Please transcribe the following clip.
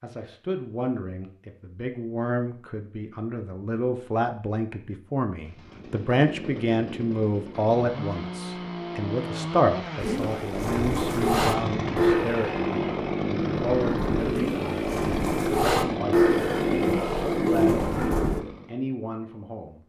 as I stood wondering if the big worm could be under the little flat blanket before me, the branch began to move all at once, and with a start I saw a wing swoop down and stare at me with forward glittering eyes, like anyone from home.